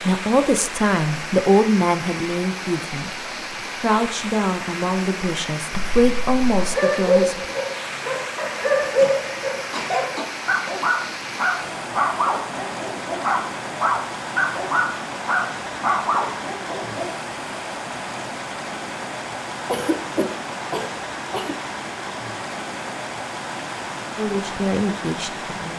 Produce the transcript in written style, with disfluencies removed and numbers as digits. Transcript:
Now all this time the old man had lain hidden, crouched down among the bushes, afraid almost to throw his which they are engaged in.